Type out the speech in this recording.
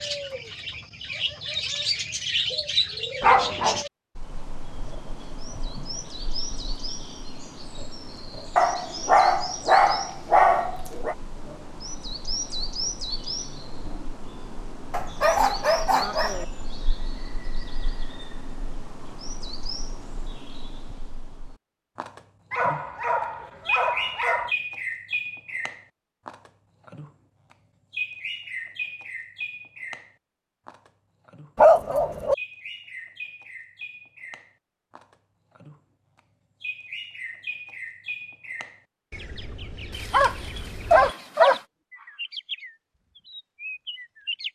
(no speech)